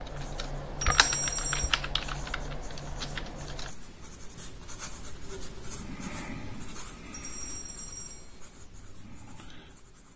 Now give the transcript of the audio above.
(no speech)